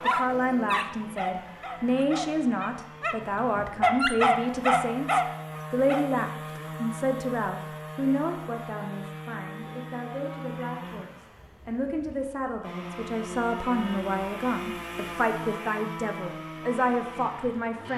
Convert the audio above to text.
Carline laughed and said, Nay, she is not, but thou art come, praise be to the saints. The lady laughed, and said to Ralph, Who knoweth what thou mayst find, if thou go to the black horse, and look into the saddlebags which I saw upon him a while agone, and fight with thy devil, as I have fought with my friend.